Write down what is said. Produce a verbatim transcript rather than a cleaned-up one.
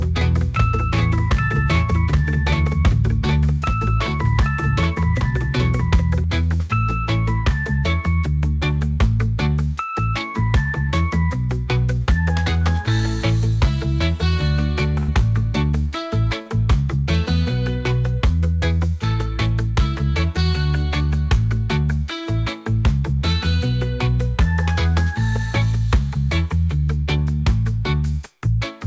(no speech)